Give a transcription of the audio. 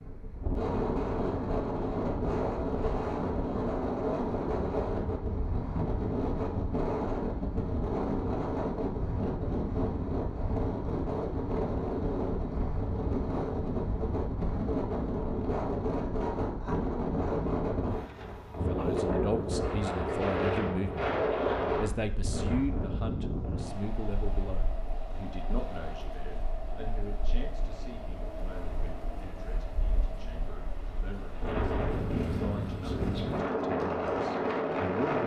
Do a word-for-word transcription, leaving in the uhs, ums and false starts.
Fellows and the dogs easily followed every movement as they pursued the hunt on a smoother level below. He did not know Javert, and who had chanced to see him at the moment when he penetrated the antechamber of the murmuring, was going to know his